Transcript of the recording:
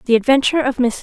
The Adventure of Miss